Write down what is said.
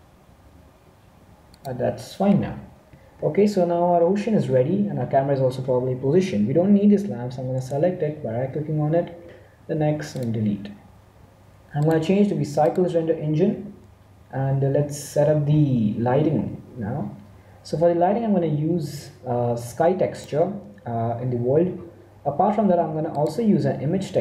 That's fine now. Okay, so now our ocean is ready and our camera is also properly positioned. We don't need this lamp, so I'm going to select it by right clicking on it, the next, and delete. I'm going to change to be Cycles Render Engine, and let's set up the lighting now. So for the lighting, I'm going to use sky texture in the world. Apart from that, I'm going to also use an image texture